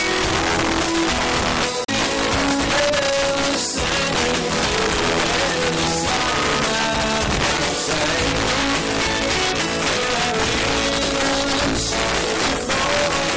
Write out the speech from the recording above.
(no speech)